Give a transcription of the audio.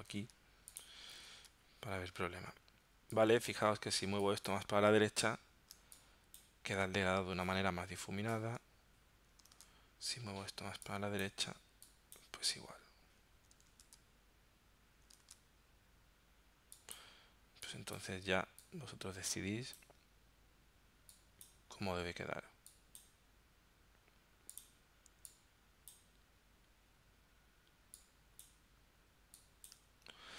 aquí para ver problemas. Vale, fijaos que si muevo esto más para la derecha, queda el degradado de una manera más difuminada. Si muevo esto más para la derecha, pues igual. Pues entonces ya vosotros decidís cómo debe quedar.